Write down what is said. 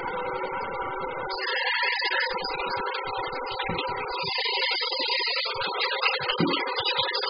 (no speech)